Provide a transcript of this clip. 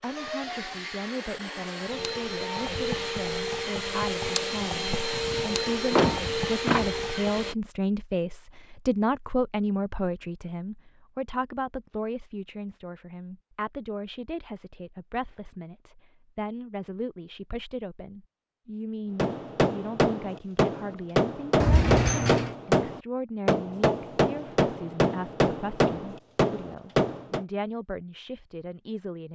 Unconsciously, Daniel Burton felt a little sturdier and lifted his chin as if his eyes were shining. And Susan, looking at his pale, constrained face, did not quote any more poetry to him, or talk about the glorious future in store for him. At the door she did hesitate a breathless minute. Then, resolutely, she pushed it open. "You mean you don't think I can get hardly anything for that?" An extraordinarily meek, tearful Susan asked the question. Studio. And Daniel Burton shifted uneasily in